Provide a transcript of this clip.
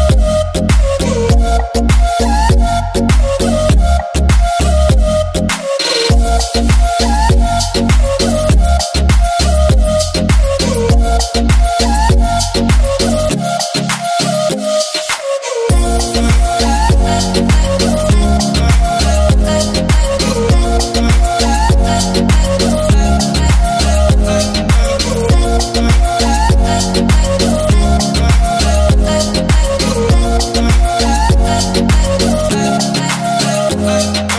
(no speech)